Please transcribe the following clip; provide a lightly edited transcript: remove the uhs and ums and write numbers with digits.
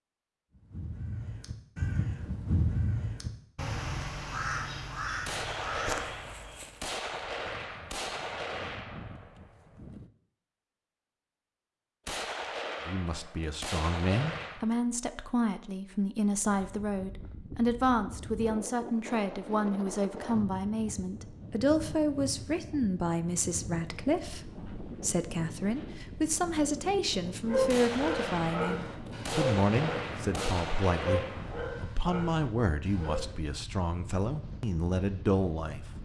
You must be a strong man. A man stepped quietly from the inner side of the road and advanced with the uncertain tread of one who is overcome by amazement. Udolpho was written by Mrs. Radcliffe, said Catherine, with some hesitation from the fear of mortifying him. Good morning, said Paul politely. Upon my word, you must be a strong fellow. He led a dull life.